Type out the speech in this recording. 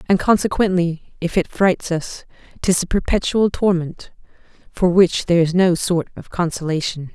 And consequently, if it frights us, 'tis a perpetual torment, for which there is no sort of consolation.